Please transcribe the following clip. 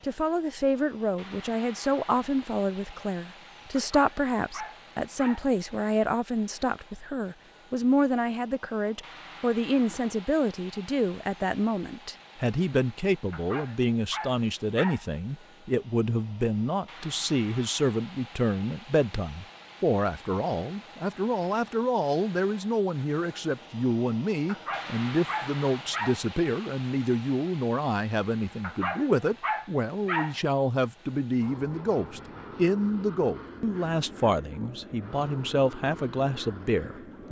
to follow the favorite road which I had so often followed with Clara. To stop, perhaps, at some place where I had often stopped with her was more than I had the courage or the insensibility to do at that moment. Had he been capable of being astonished at anything, it would have been not to see his servant return at bedtime. For after all, there is no one here except you and me, and if the notes disappear, and neither you nor I have anything to do with it, well, we shall have to believe in the ghost. In the ghost. 2 last farthings, he bought himself half a glass of beer,